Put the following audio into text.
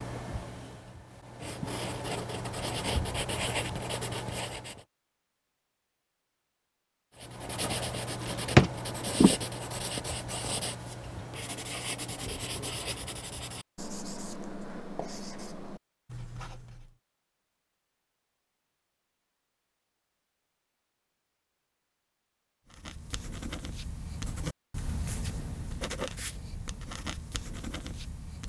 (no speech)